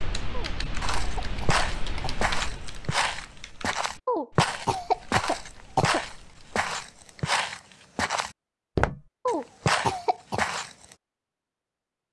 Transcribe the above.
(no speech)